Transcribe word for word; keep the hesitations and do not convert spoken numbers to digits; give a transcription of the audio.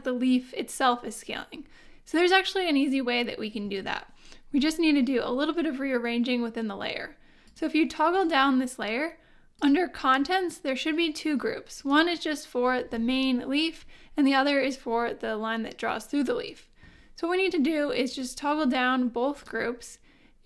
the leaf itself is scaling. So there's actually an easy way that we can do that. We just need to do a little bit of rearranging within the layer. So if you toggle down this layer, under contents, there should be two groups. One is just for the main leaf, and the other is for the line that draws through the leaf. So what we need to do is just toggle down both groups.